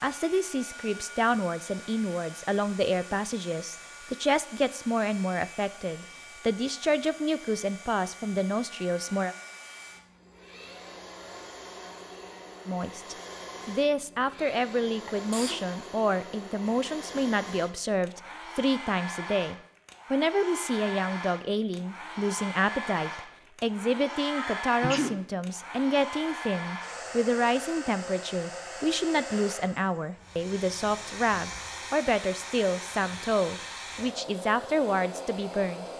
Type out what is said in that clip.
As the disease creeps downwards and inwards along the air passages, the chest gets more and more affected. The discharge of mucus and pus from the nostrils more moist. This after every liquid motion, or if the motions may not be observed, 3 times a day. Whenever we see a young dog ailing, losing appetite, exhibiting catarrhal symptoms, and getting thin with a rising temperature, we should not lose an hour with a soft rag, or better still, some tow, which is afterwards to be burned.